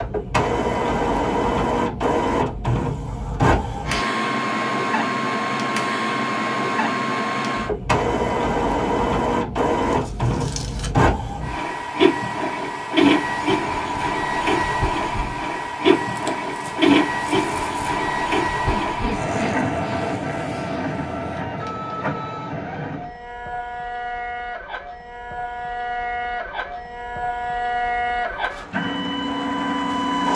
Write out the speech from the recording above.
(no speech)